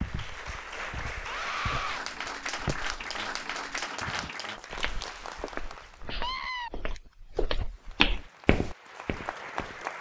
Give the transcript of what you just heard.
(no speech)